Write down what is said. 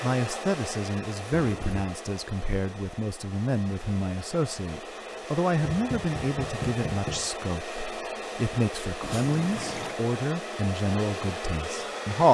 My aestheticism is very pronounced as compared with most of the men with whom I associate, although I have never been able to give it much scope. It makes for cleanliness, order, and general good taste.